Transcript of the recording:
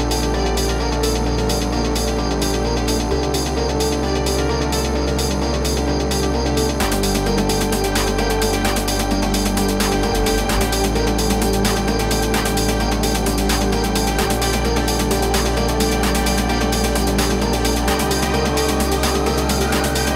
(no speech)